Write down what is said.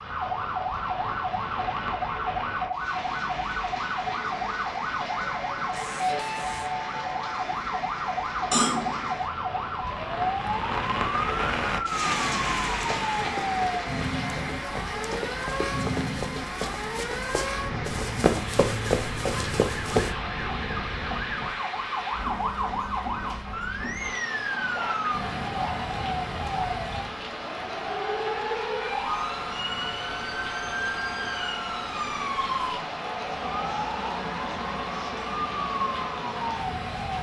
(no speech)